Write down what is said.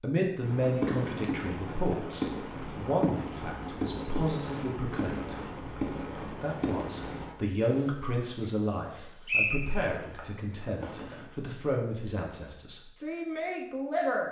Amid the many contradictory reports, one fact was positively proclaimed. That was, the young prince was alive and preparing to contend for the throne of his ancestors. She made glitter!